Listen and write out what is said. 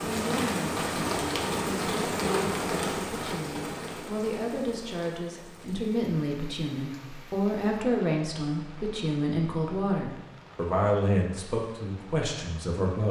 while the other discharges intermittently bitumen, or after a rainstorm, bitumen and cold water. Marlene spoke to the questions of her